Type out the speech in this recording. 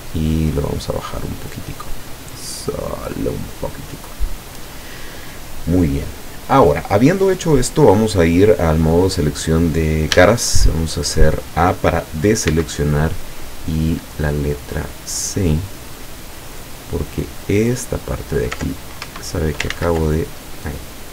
y lo vamos a bajar un poquitico, solo un poquitico. Muy bien. Ahora, habiendo hecho esto, vamos a ir al modo de selección de caras. Vamos a hacer A para deseleccionar y la letra C, porque esta parte de aquí, sabe que acabo de